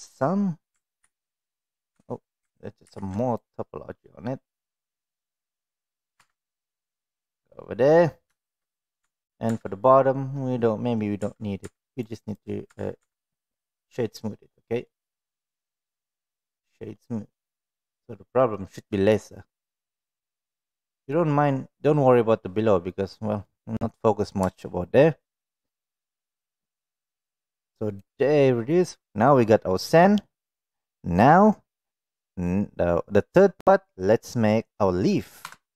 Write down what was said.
some more topology on it. Go over there, and for the bottom, maybe we don't need it. We just need to shade smooth it. Okay, shade smooth. So the problem should be lesser. You don't mind, don't worry about the below, because, well, I'm not focused much about there. So there it is. Now we got our sand. Now the third part, let's make our leaf.